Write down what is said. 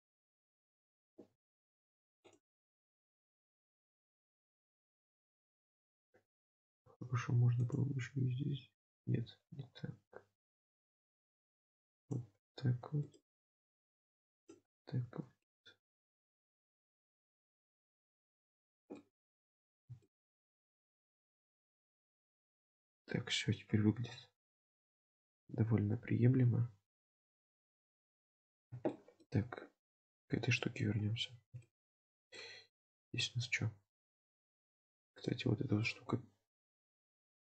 Хорошо, можно было бы еще и здесь. Нет, не так. Вот так вот. Так вот. Так, все теперь выглядит довольно приемлемо. Так, к этой штуке вернемся. Здесь у нас что? Кстати, вот эта вот штука